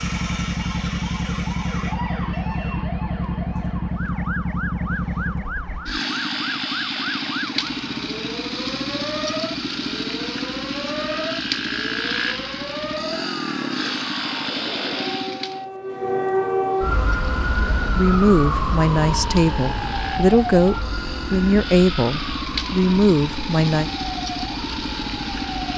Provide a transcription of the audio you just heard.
Remove my nice table. Little goat, when you're able, remove my nice...